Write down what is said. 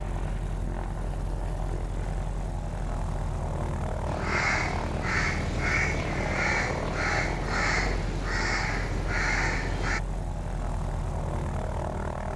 (no speech)